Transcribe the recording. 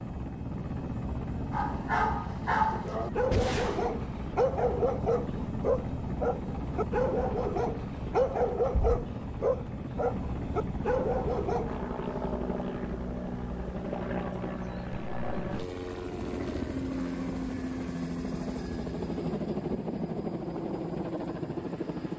(no speech)